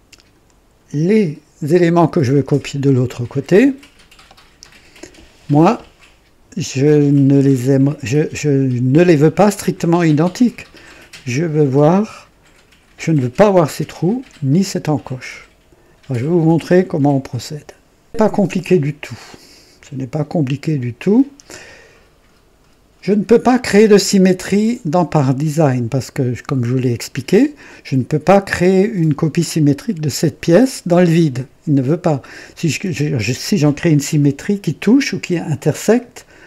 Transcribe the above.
les éléments que je veux copier de l'autre côté, moi, je ne les veux pas strictement identiques. Je ne veux pas avoir ces trous, ni cette encoche. Alors, je vais vous montrer comment on procède. Ce n'est pas compliqué du tout. Ce n'est pas compliqué du tout. Je ne peux pas créer de symétrie dans PartDesign parce que, comme je vous l'ai expliqué, je ne peux pas créer une copie symétrique de cette pièce dans le vide. Il ne veut pas. Si j'en crée une symétrie qui touche ou qui intersecte